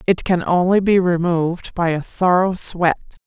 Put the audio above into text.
It can only be removed by a thorough sweat.